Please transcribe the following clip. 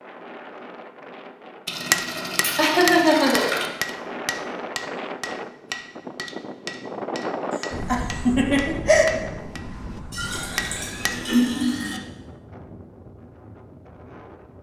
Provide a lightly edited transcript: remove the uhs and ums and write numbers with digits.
(no speech)